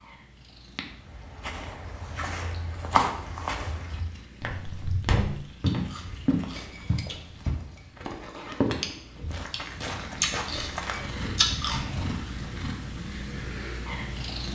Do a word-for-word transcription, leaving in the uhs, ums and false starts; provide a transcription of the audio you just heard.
(no speech)